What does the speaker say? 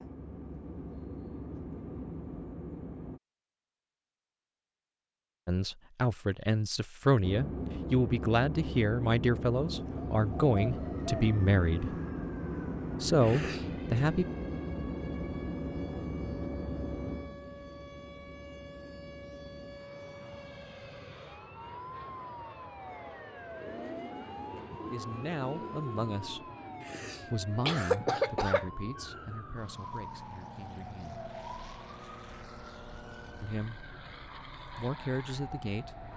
Alfred and Sophronia, you will be glad to hear, my dear fellows, are going to be married. So, the happy is now among us. Was mine, the bride repeats, and her parasol breaks in her cambric hand. Him. More carriages at the gate.